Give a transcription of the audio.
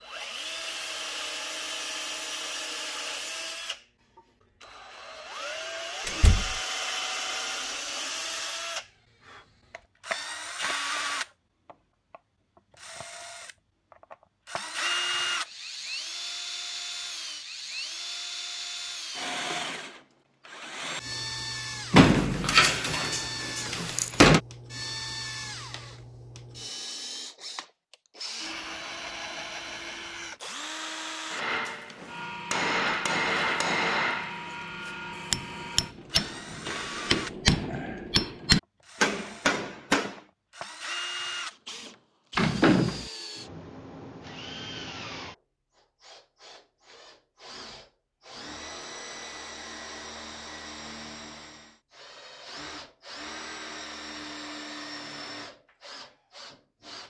(no speech)